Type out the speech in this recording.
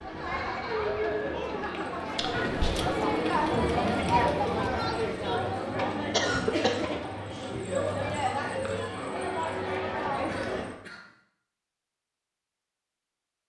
(no speech)